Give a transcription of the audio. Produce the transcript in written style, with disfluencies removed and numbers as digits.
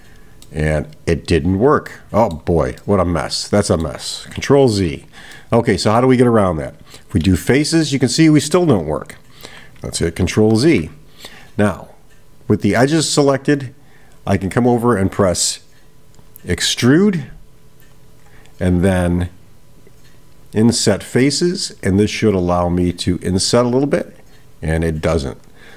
and it didn't work. Oh boy, what a mess. That's a mess. Control Z. Okay, so how do we get around that? If we do faces, you can see we still don't work. Let's hit Control Z. Now, with the edges selected, I can come over and press Extrude, and then Inset Faces, and this should allow me to inset a little bit, and it doesn't.